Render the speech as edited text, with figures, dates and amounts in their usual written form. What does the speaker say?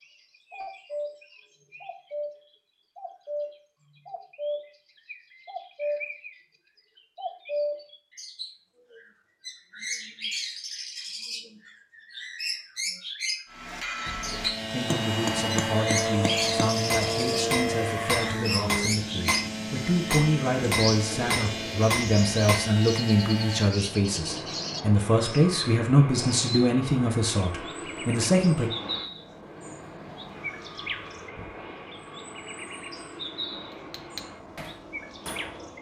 Pony Rider boys stand up, rubbing themselves and looking into each other's faces. In the first place, we have no business to do anything of the sort. In the second place,